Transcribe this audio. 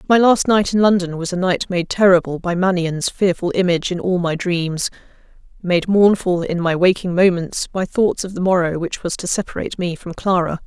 My last night in London was a night made terrible by Mannion's fearful image in all my dreams, made mournful in my waking moments by thoughts of the morrow which was to separate me from Clara.